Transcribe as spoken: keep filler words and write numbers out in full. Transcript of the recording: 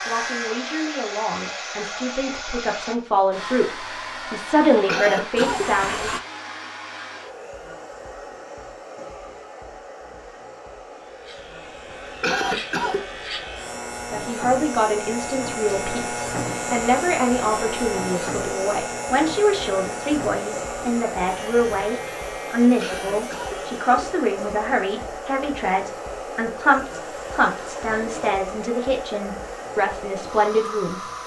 walking leisurely along and stooping to pick up some fallen fruit. He suddenly heard a faint sound. That he hardly got an instant's real peace, and never any opportunity of slipping away. When she was sure the three boys in the bed were awake and miserable, she crossed the room with a hurried, heavy tread and clumped, clumped down the stairs into the kitchen, wrapped in a splendid room.